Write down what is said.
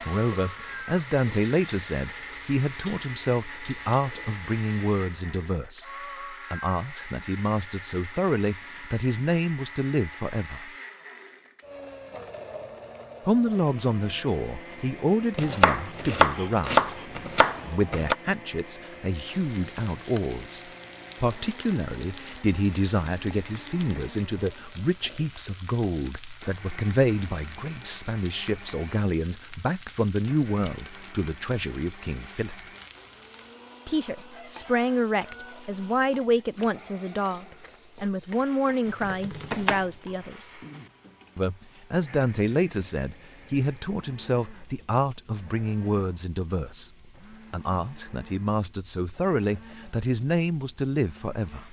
Moreover, as Dante later said, he had taught himself the art of bringing words into verse, an art that he mastered so thoroughly that his name was to live forever. On the logs on the shore, he ordered his men to build a raft. With their hatchets, they hewed out oars. Particularly did he desire to get his fingers into the rich heaps of gold that were conveyed by great Spanish ships or galleons back from the New World to the treasury of King Philip. Peter sprang erect, as wide awake at once as a dog, and with one warning cry, he roused the others. As Dante later said, he had taught himself the art of bringing words into verse, an art that he mastered so thoroughly that his name was to live forever.